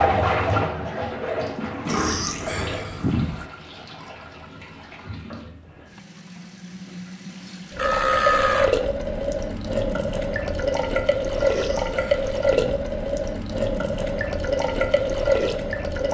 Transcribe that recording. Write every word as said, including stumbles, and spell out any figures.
(no speech)